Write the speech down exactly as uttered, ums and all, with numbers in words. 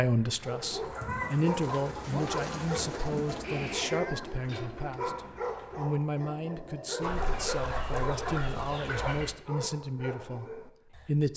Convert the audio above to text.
my own distress, an interval in which I even supposed that its sharpest pangs were past, and when my mind could soothe itself by resting on all that was most innocent and beautiful, in the